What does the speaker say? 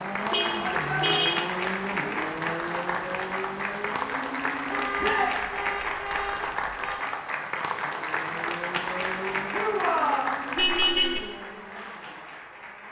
(no speech)